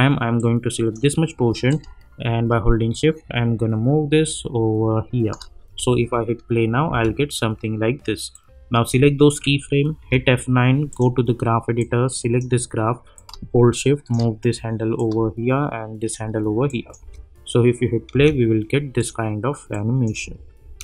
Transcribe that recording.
I'm going to select this much portion, and by holding shift I'm gonna move this over here. So if I hit play now, I'll get something like this. Now select those keyframe, hit F9, go to the graph editor, select this graph, hold shift, move this handle over here and this handle over here. So if you hit play, we will get this kind of animation.